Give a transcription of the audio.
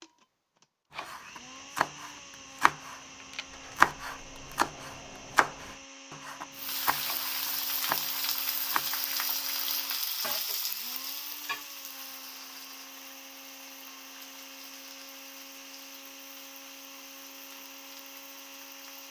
(no speech)